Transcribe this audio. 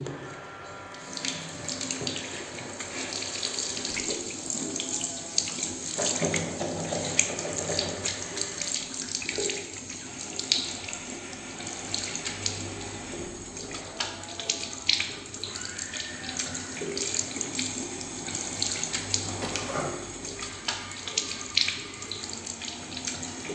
(no speech)